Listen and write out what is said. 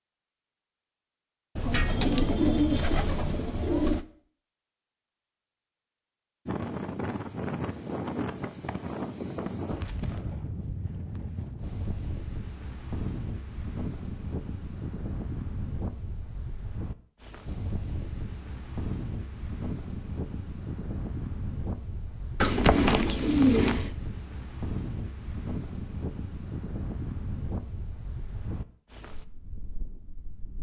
(no speech)